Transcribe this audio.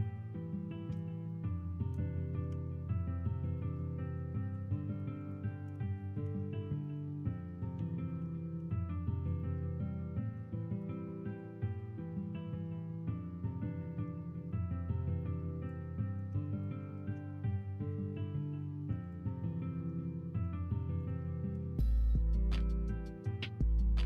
(no speech)